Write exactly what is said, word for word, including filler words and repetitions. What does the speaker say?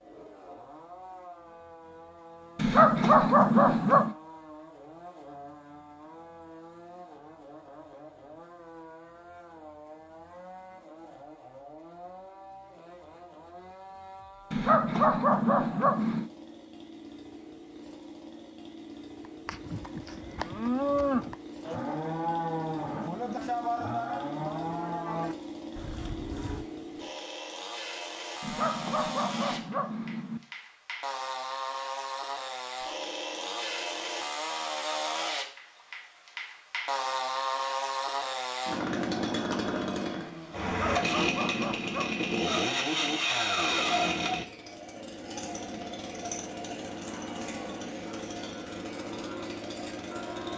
(no speech)